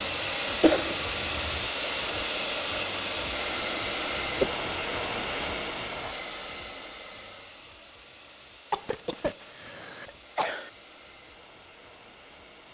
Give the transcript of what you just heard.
(no speech)